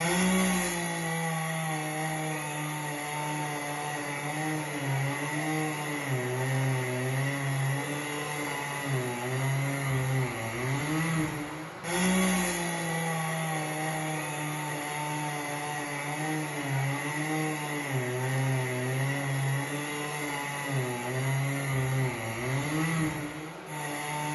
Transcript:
(no speech)